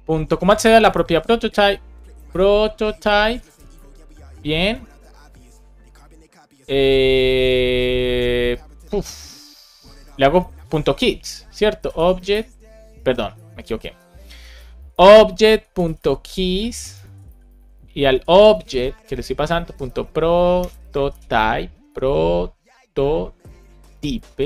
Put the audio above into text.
¿Cómo acceder a la propiedad prototype? Bien. Le hago .kits, ¿cierto? Object. Perdón, me equivoqué. Object.keys. Y al object que le estoy pasando, .prototype.